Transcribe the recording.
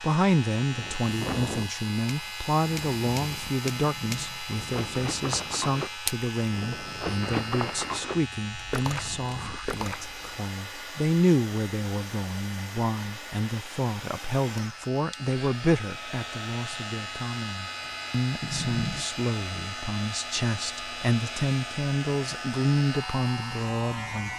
Behind them, the 20 infantrymen plodded along through the darkness with their faces sunk to the rain and their boots squeaking in the soft, wet clay. They knew where they were going and why, and the thought upheld them, for they were bitter at the loss of their comrade. It sank slowly upon his chest, and the 10 candles gleamed upon the broad white